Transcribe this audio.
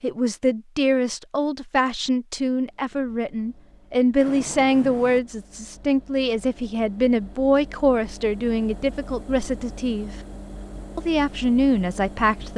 It was the dearest old-fashioned tune ever written, and Billy sang the words as distinctly as if he had been a boy chorister doing a difficult recitative. All the afternoon, as I packed